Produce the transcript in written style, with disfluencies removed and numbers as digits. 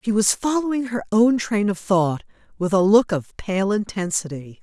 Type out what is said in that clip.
He was following her own train of thought with a look of pale intensity.